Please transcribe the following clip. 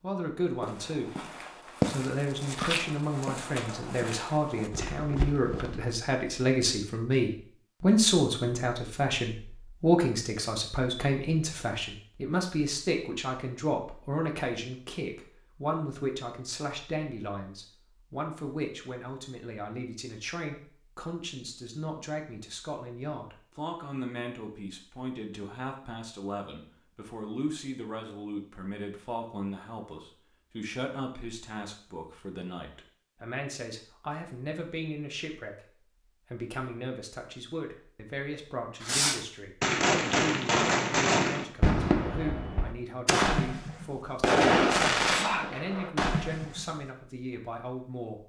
Rather a good one too. So that there is an impression among my friends that there is hardly a town in Europe that has had its legacy from me. When swords went out of fashion, walking sticks I suppose came into fashion. It must be a stick which I can drop, or on occasion kick, one with which I can slash dandelions, one for which, when ultimately I leave it in a train, conscience does not drag me to Scotland Yard. Clock on the mantelpiece pointed to 11:30 before Lucy the Resolute permitted Falkland the Helpless to shut up his task book for the night. A man says, I have never been in a shipwreck, and becoming nervous touches wood. The various branches of industry, who, I need hardly say, forecast and ended with a general summing up of the year by Old Moore.